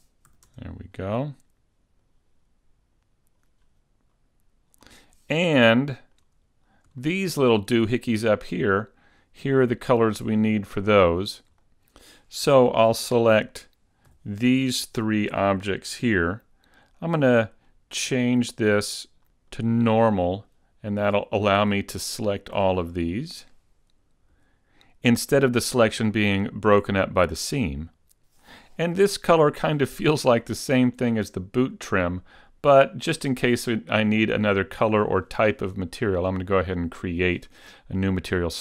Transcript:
There we go. And these little doohickeys up here, here are the colors we need for those. So I'll select these three objects here. I'm going to change this to normal, and that'll allow me to select all of these instead of the selection being broken up by the seam. And this color kind of feels like the same thing as the boot trim, but just in case I need another color or type of material, I'm going to go ahead and create a new material